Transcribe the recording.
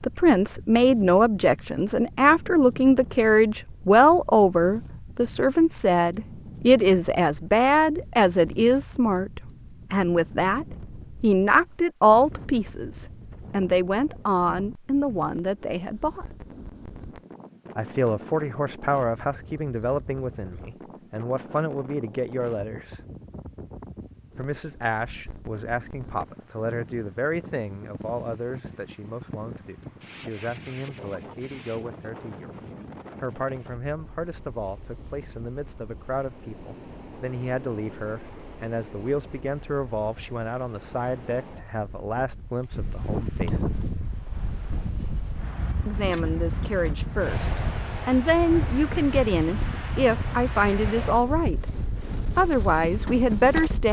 The prince made no objections, and after looking the carriage well over the servant said: "It is as bad as it is smart," and with that he knocked it all to pieces, and they went on in the one that they had bought. I feel a 40 horsepower of housekeeping developing within me, and what fun it will be to get your letters. For Mrs. Ashe was asking Papa to let her do the very thing of all others that she most longed to do. She was asking him to let Katy go with her to Europe. Her parting from him, hardest of all, took place in the midst of a crowd of people. Then he had to leave her, and as the wheels began to revolve, she went out on the side deck to have a last glimpse of the home faces. Examine this carriage first, and then you can get in if I find it is all right. Otherwise, we had better stay